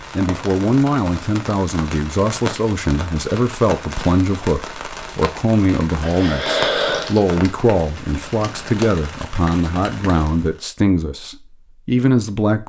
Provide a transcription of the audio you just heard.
and before 1 mile in 10,000 the exhaustless ocean has ever felt the plunge of hook or combing of the haul nets, lo, we crawl in flocks together upon the hot ground that stings us, even as the black